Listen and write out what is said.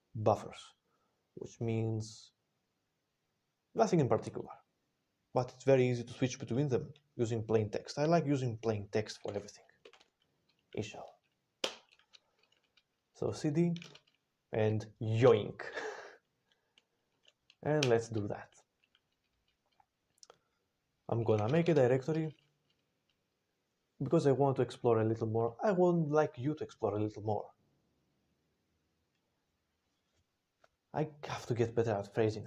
buffers, which means nothing in particular, but it's very easy to switch between them using plain text. I like using plain text for everything. Inshallah. So cd and yoink. And let's do that. I'm gonna make a directory because I want to explore a little more. I would like you to explore a little more. I have to get better at phrasing.